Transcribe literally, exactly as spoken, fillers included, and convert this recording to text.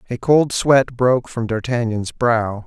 A cold sweat broke from D'Artagnan's brow.